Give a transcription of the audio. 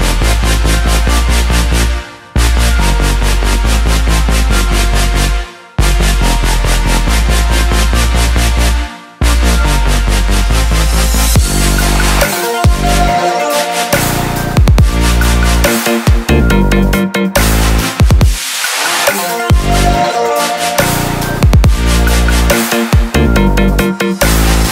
(no speech)